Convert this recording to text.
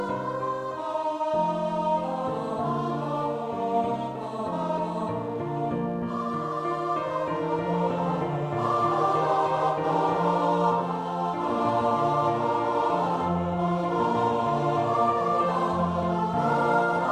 (no speech)